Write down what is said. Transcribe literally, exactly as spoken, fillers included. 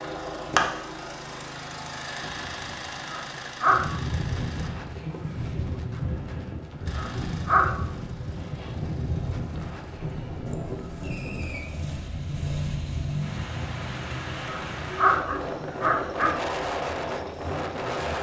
(no speech)